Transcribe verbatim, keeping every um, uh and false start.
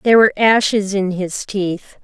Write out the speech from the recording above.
There were ashes in his teeth.